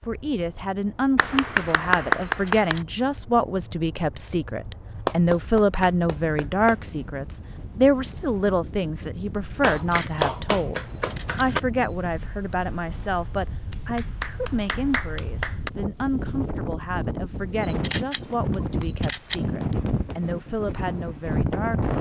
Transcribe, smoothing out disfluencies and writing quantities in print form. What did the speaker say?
For Edith had an uncomfortable habit of forgetting just what was to be kept secret, and though Philip had no very dark secrets, there were still little things that he preferred not to have told. "I forget what I've heard about it myself, but I could make inquiries." An uncomfortable habit of forgetting just what was to be kept secret, and though Philip had no very dark secrets,